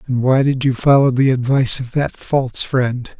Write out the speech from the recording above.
And why did you follow the advice of that false friend?